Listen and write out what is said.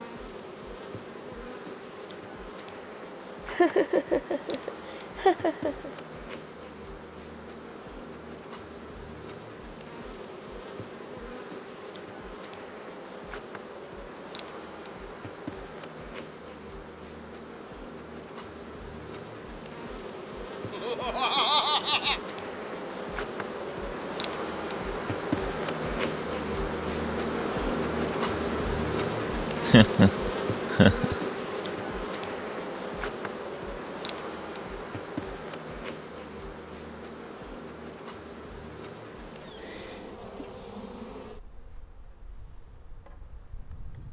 (no speech)